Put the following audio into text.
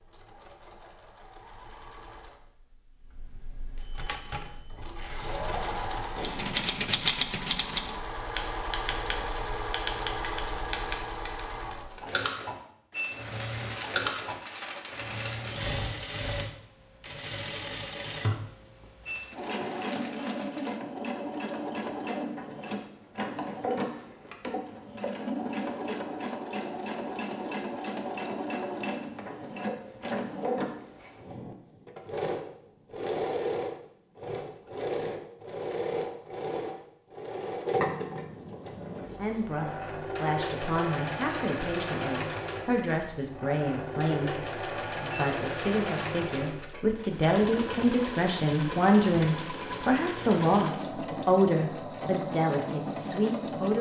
Anne Brust flashed upon her half impatiently. Her dress was grey and plain, but it fitted her figure with fidelity and discretion, wandering, perhaps a wasp, odor, a delicate, sweet odor